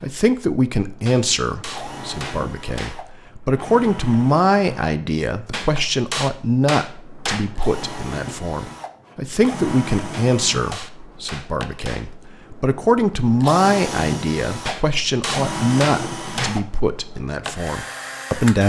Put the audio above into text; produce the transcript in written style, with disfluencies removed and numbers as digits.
I think that we can answer, said Barbicane, but according to my idea, the question ought not to be put in that form. I think that we can answer, said Barbicane, but according to my idea, the question ought not to be put in that form. Up and down.